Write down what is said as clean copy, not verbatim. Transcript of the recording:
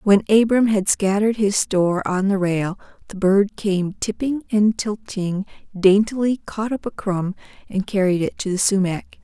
When Abram had scattered his store on the rail, the bird came tipping and tilting, daintily caught up a crumb, and carried it to the sumac.